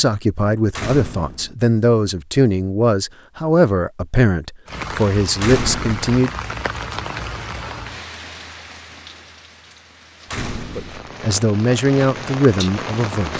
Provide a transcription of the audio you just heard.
occupied with other thoughts than those of tuning was, however, apparent, for his lips continued as though measuring out the rhythm of a verse.